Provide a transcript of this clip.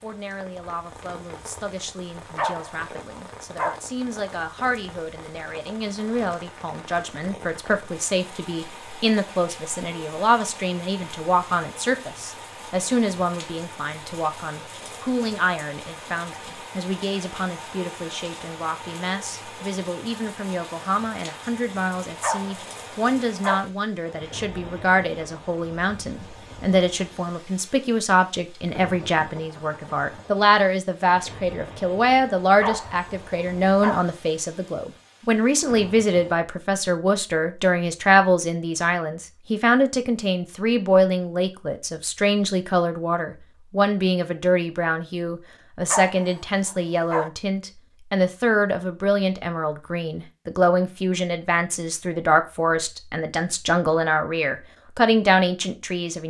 Ordinarily, a lava flow moves sluggishly and congeals rapidly, so that what seems like a hardihood in the narrating is in reality calm judgment, for it's perfectly safe to be in the close vicinity of a lava stream and even to walk on its surface, as soon as one would be inclined to walk on cooling iron in foundry. As we gaze upon its beautifully shaped and rocky mass, visible even from Yokohama and 100 miles at sea, one does not wonder that it should be regarded as a holy mountain, and that it should form a conspicuous object in every Japanese work of art. The latter is the vast crater of Kilauea, the largest active crater known on the face of the globe. When recently visited by Professor Worcester during his travels in these islands, he found it to contain 3 boiling lakelets of strangely colored water, one being of a dirty brown hue, a second intensely yellow in tint, and the third of a brilliant emerald green. The glowing fusion advances through the dark forest and the dense jungle in our rear, cutting down ancient trees of